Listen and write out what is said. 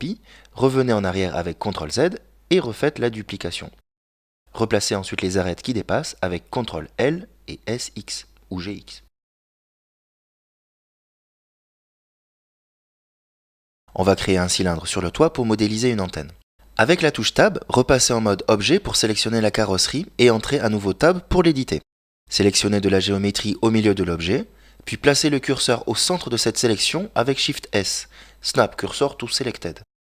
pi, revenez en arrière avec CTRL Z et refaites la duplication. Replacez ensuite les arêtes qui dépassent avec CTRL L et SX ou GX. On va créer un cylindre sur le toit pour modéliser une antenne. Avec la touche Tab, repassez en mode Objet pour sélectionner la carrosserie et entrez un nouveau Tab pour l'éditer. Sélectionnez de la géométrie au milieu de l'objet, puis placez le curseur au centre de cette sélection avec Shift S, Snap Cursor to Selected.